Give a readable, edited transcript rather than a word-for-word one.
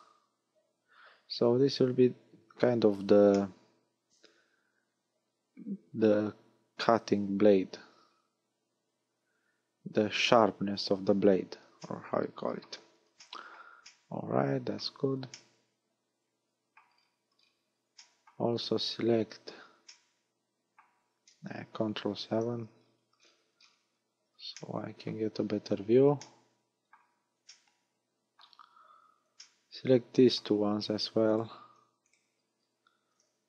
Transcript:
So this will be kind of the cutting blade, the sharpness of the blade, or how you call it. Alright, that's good. Also select Ctrl 7 so I can get a better view. Select these two ones as well.